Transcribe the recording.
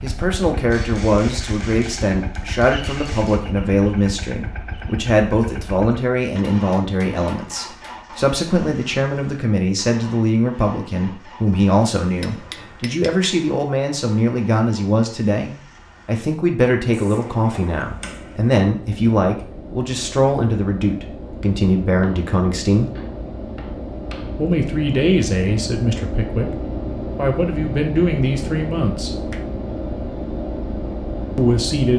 His personal character was, to a great extent, shrouded from the public in a veil of mystery, which had both its voluntary and involuntary elements. Subsequently, the chairman of the committee said to the leading Republican, whom he also knew, "Did you ever see the old man so nearly gone as he was today? I think we'd better take a little coffee now, and then, if you like, we'll just stroll into the Redoute," continued Baron de Königstein. "Only 3 days, eh?" said Mr. Pickwick. "Why, what have you been doing these 3 months?" Who was seated